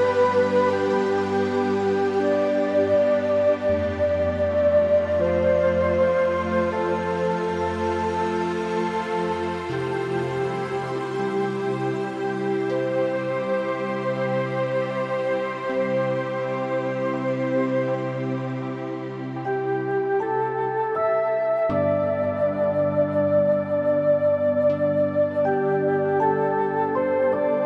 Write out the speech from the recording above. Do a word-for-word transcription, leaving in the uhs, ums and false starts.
(no speech)